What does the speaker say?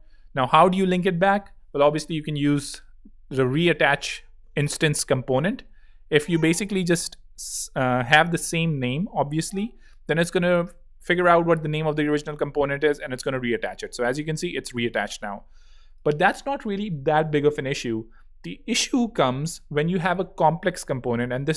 Now, how do you link it back? Well, obviously you can use the reattach instance component. If you basically just have the same name, obviously, then it's going to figure out what the name of the original component is, and it's going to reattach it. So as you can see, it's reattached now. But that's not really that big of an issue. The issue comes when you have a complex component, and this